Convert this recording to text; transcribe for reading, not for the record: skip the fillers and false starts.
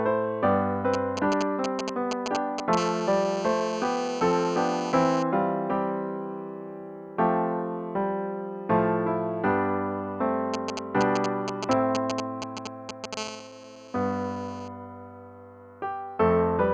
(no speech)